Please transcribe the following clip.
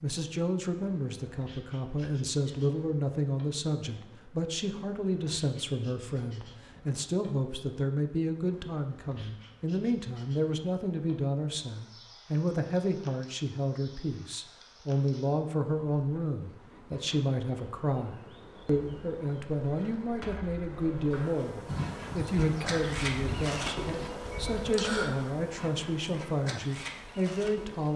Mrs. Jones remembers the Kappa Kappa and says little or nothing on the subject, but she heartily dissents from her friend, and still hopes that there may be a good time coming. In the meantime, there was nothing to be done or said, and with a heavy heart she held her peace, only longed for her own room, that she might have a cry. Her aunt went on, "You might have made a good deal more if you had cared to do your best. Such as you are, I trust we shall find you a very tolerant